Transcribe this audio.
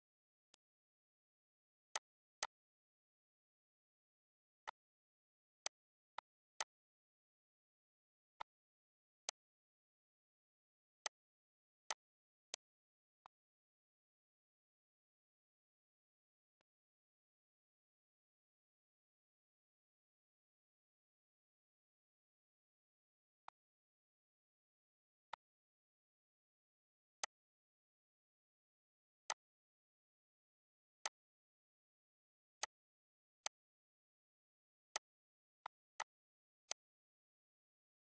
(no speech)